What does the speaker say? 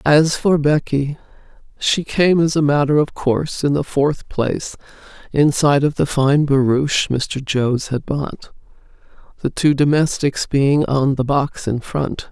As for Becky, she came as a matter of course in the 4th place, inside of the fine barouche Mr. Joes had bought, the 2 domestics being on the box in front,